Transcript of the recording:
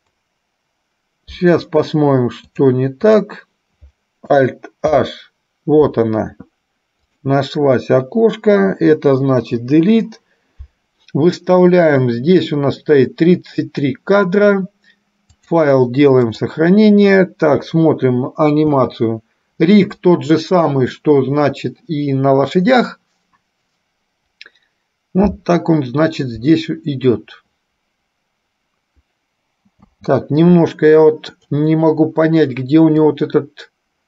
Сейчас посмотрим, что не так. Alt-H. Вот она. Нашлась окошко. Это значит Delete. Выставляем. Здесь у нас стоит 33 кадра. Файл делаем сохранение. Так, смотрим анимацию. Риг тот же самый, что значит и на лошадях. Вот так он, значит, здесь идет. Так, немножко я вот не могу понять, где у него вот этот